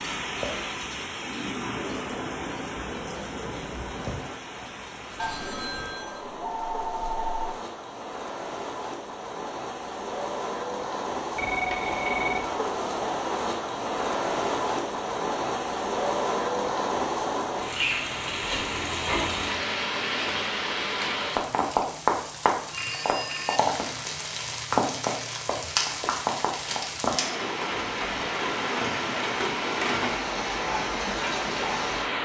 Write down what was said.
(no speech)